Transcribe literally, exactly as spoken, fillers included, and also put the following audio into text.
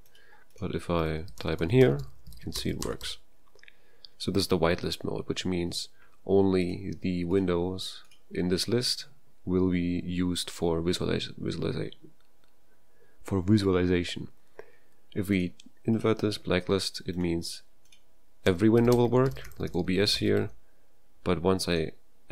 But if I type in here, you can see it works. So this is the whitelist mode, which means only the windows in this list will be used for visualiza visualiza for visualization. If we invert this blacklist, it means every window will work, like O B S here, but once I